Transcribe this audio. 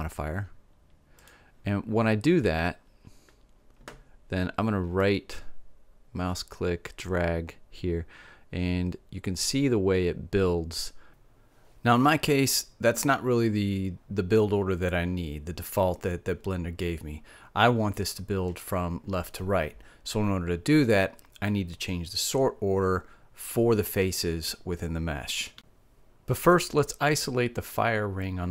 modifier. And when I do that, then I'm going to right mouse click, drag here, and you can see the way it builds. Now in my case, that's not really the build order that I need, the default that Blender gave me. I want this to build from left to right. So in order to do that, I need to change the sort order for the faces within the mesh. But first, let's isolate the fire ring on